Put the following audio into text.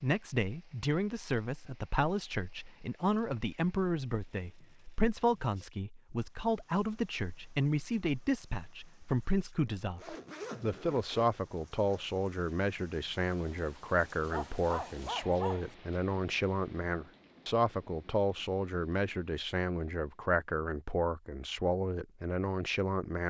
Next day, during the service at the palace church in honor of the Emperor's birthday, Prince Volkonsky was called out of the church and received a dispatch from Prince Kutuzov. The philosophical tall soldier measured a sandwich of cracker and pork and swallowed it in a nonchalant manner. Philosophical tall soldier measured a sandwich of cracker and pork and swallowed it in a nonchalant manner.